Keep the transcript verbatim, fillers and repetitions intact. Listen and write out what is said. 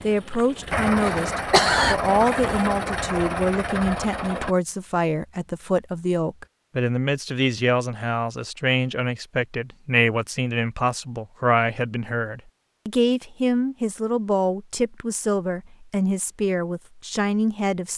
They approached unnoticed, for all the multitude were looking intently towards the fire at the foot of the oak. But in the midst of these yells and howls, a strange, unexpected, nay, what seemed an impossible cry had been heard. He gave him his little bow tipped with silver, and his spear with shining head of